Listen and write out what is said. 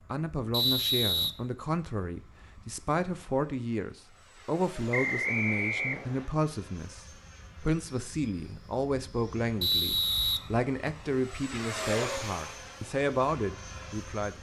Anna Pavlovna Scherer, on the contrary, despite her 40 years, overflowed with animation and impulsiveness. Prince Vasíli always spoke languidly, like an actor repeating a stale part. "To say about it," replied